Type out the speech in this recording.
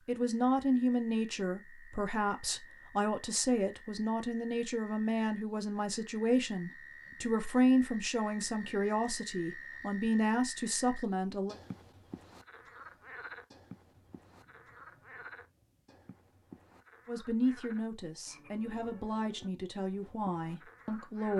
It was not in human nature, perhaps I ought to say it was not in the nature of a man who was in my situation, to refrain from showing some curiosity on being asked to supplement a was beneath your notice, and you have obliged me to tell you why.